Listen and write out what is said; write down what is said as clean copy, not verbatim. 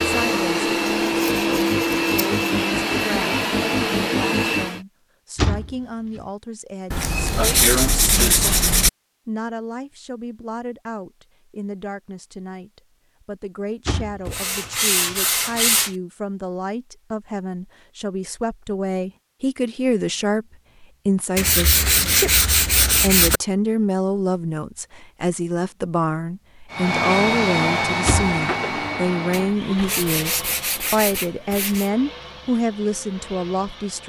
Striking on the altar's edge. Not a life shall be blotted out in the darkness tonight, but the great shadow of the tree which hides you from the light of heaven shall be swept away. He could hear the sharp, incisive chip and the tender, mellow love notes as he left the barn, and all the way to the sumac they rang in his ears, quieted as men who have listened to a lofty